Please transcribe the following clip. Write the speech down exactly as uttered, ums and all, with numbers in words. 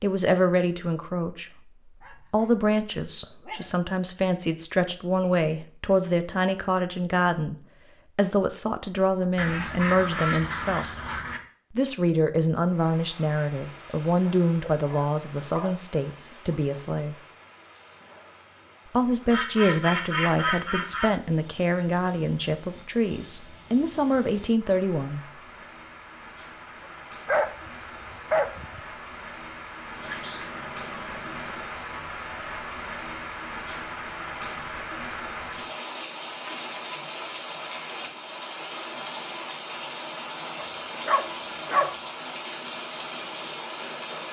it was ever ready to encroach. All the branches, she sometimes fancied, stretched one way, towards their tiny cottage and garden, as though it sought to draw them in and merge them in itself. This, reader, is an unvarnished narrative of one doomed by the laws of the southern states to be a slave. All his best years of active life had been spent in the care and guardianship of trees. In the summer of eighteen thirty-one,